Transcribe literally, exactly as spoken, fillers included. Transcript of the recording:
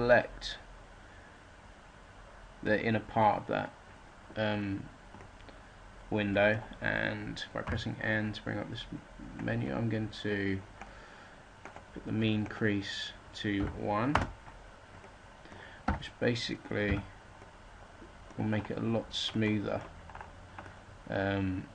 select the inner part of that um, window, and by pressing N to bring up this menu, I'm going to put the mean crease to one, which basically will make it a lot smoother um,